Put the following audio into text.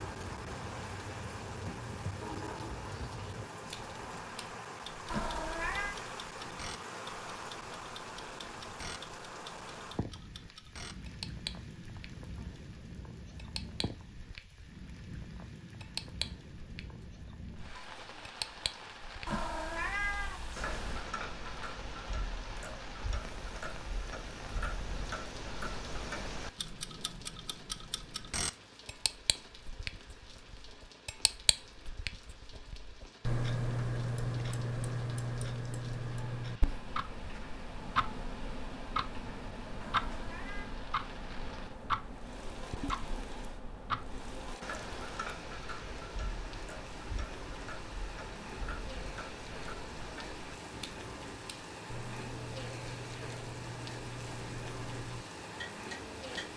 (no speech)